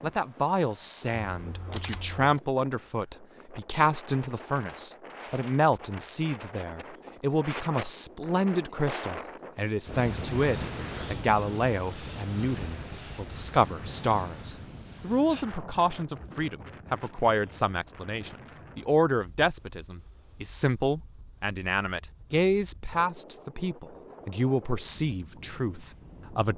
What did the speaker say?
Let that vile sand, which you trample underfoot, be cast into the furnace. Let it melt and seethe there. It will become a splendid crystal, and it is thanks to it that Galileo and Newton will discover stars. The rules and precautions of freedom have required some explanation. The order of despotism is simple and inanimate. Gaze past the people, and you will perceive truth. Of a